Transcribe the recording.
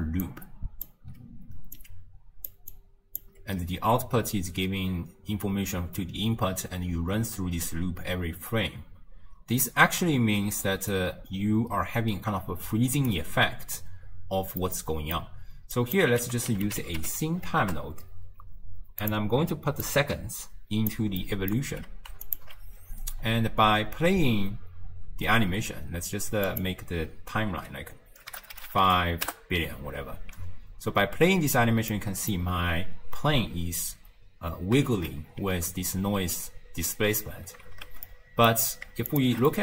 loop. And the output is giving information to the input, and you run through this loop every frame. This actually means that you are having kind of a freezing effect of what's going on. So here, let's just use a sync time node, and I'm going to put the seconds into the evolution. And by playing the animation, let's just make the timeline like 5 billion, whatever. So by playing this animation, you can see my plane is wiggling with this noise displacement. But if we look